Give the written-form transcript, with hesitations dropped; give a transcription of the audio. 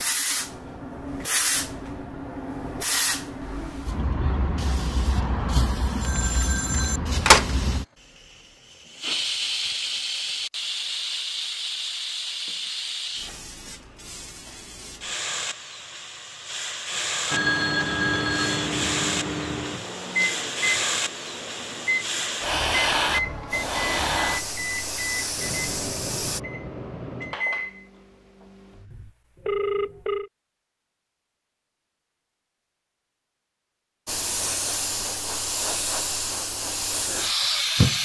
(no speech)